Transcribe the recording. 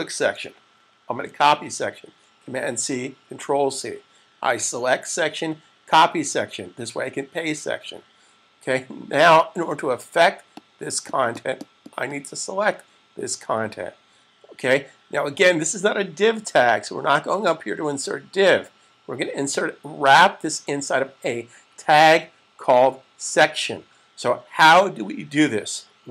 section. I'm going to copy section. Command-C, Control-C. I select section, copy section. This way I can paste section. Okay, now in order to affect this content, I need to select this content. Okay, now again, this is not a div tag, so we're not going up here to insert div. We're going to wrap this inside of a tag called section. So how do we do this?